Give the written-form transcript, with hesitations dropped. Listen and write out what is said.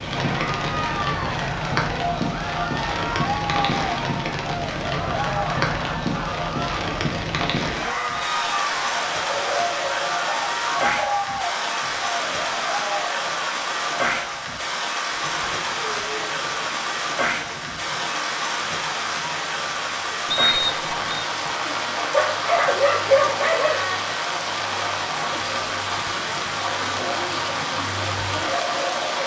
(no speech)